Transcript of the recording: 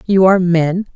You are men